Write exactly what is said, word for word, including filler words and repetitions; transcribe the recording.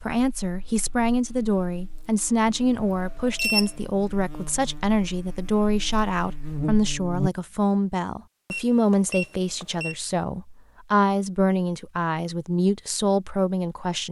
For answer, he sprang into the dory, and snatching an oar, pushed against the old wreck with such energy that the dory shot out from the shore like a foam bell. For a few moments they faced each other so, eyes burning into eyes with mute, soul-probing and questioning.